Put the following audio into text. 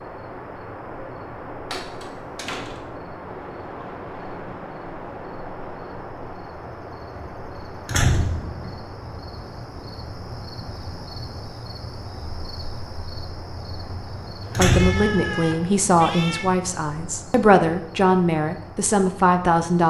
Like the malignant gleam he saw in his wife's eyes. My brother, John Merrick, the sum of $5,000